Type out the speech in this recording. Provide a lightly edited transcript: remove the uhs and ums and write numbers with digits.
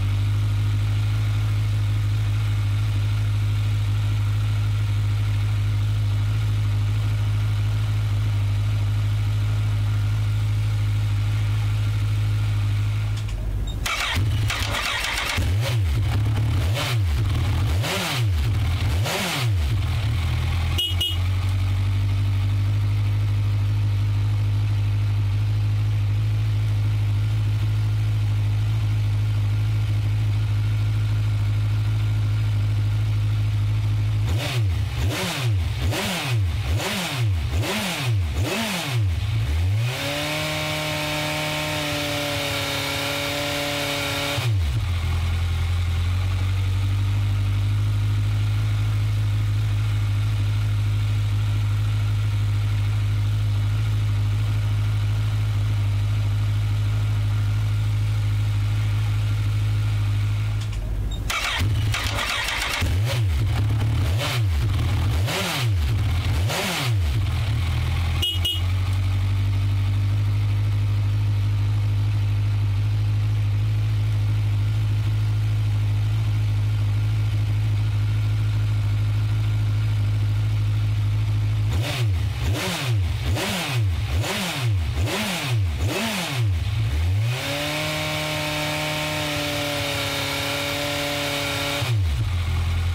(no speech)